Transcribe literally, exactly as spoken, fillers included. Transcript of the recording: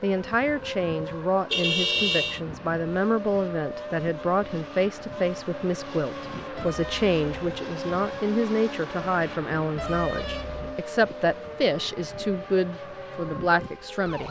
The entire change wrought in his convictions by the memorable event that had brought him face to face with Miss Gwilt was a change which it was not in his nature to hide from Allan's knowledge, except that fish is too good for the black extremity.